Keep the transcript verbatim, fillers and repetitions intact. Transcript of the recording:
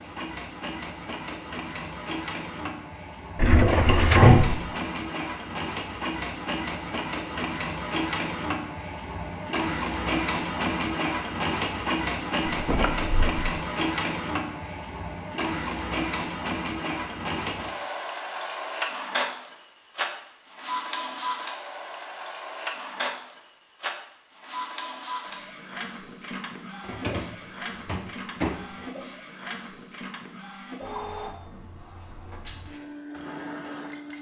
(no speech)